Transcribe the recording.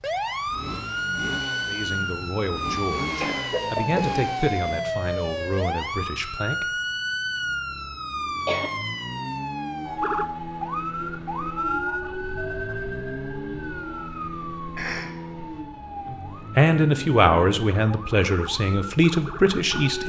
Raising the Royal George, I began to take pity on that fine old ruin of British plank. And in a few hours we had the pleasure of seeing a fleet of British East